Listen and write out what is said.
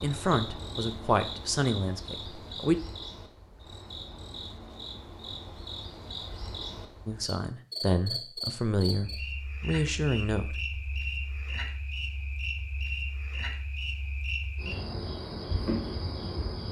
In front was a quiet, sunny landscape. Inside, then, a familiar, reassuring note.